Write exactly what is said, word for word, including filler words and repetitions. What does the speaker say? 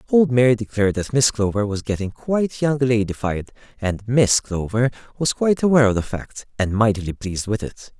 Old Mary declared that Miss Clover was getting quite young ladyfied, and Miss Clover was quite aware of the fact and mightily pleased with it.